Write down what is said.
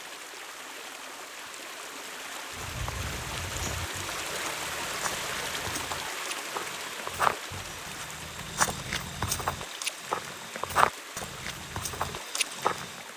(no speech)